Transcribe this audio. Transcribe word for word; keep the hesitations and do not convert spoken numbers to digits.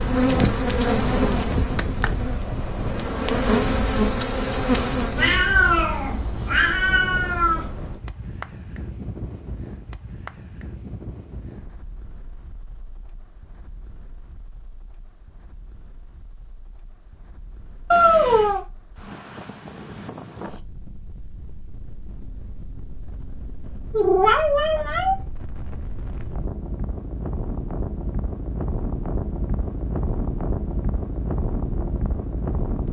(no speech)